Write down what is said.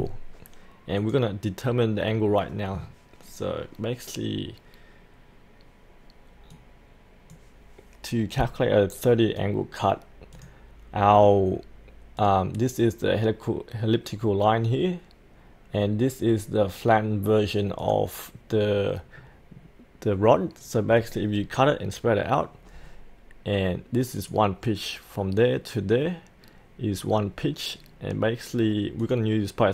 and we're gonna determine the angle right now. So basically, to calculate a 30 angle cut, our this is the elliptical line here, and this is the flattened version of the rod. So basically, if you cut it and spread it out, and this is one pitch from there to there is one pitch, and basically we're going to use